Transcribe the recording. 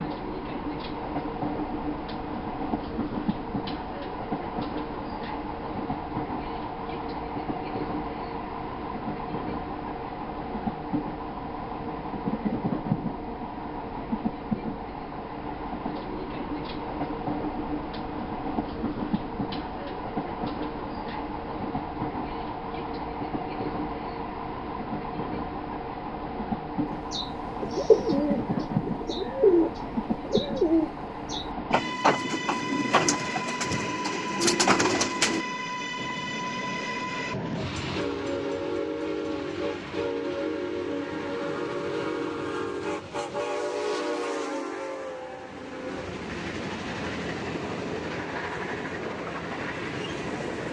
(no speech)